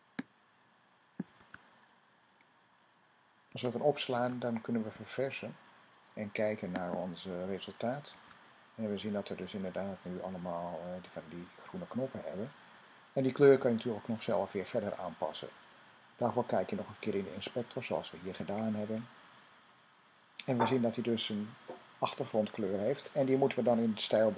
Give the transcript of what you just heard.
Als we het dan opslaan, dan kunnen we verversen en kijken naar ons resultaat. En we zien dat we dus inderdaad nu allemaal van die groene knoppen hebben. En die kleur kan je natuurlijk ook nog zelf weer verder aanpassen. Daarvoor kijk je nog een keer in de inspector, zoals we hier gedaan hebben. En we zien dat hij dus een achtergrondkleur heeft. En die moeten we dan in het stijl